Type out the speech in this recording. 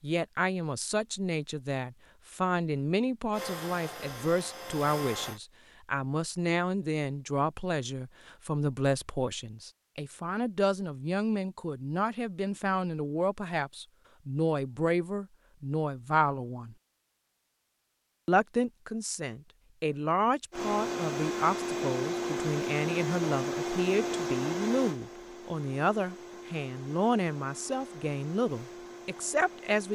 Yet I am of such nature that, find in many parts of life adverse to our wishes, I must now and then draw pleasure from the blessed portions. A finer dozen of young men could not have been found in the world perhaps, nor a braver, nor a viler one. Reluctant consent. A large part of the obstacles between Annie and her lover appeared to be removed. On the other hand, Lorna and myself gained little, except as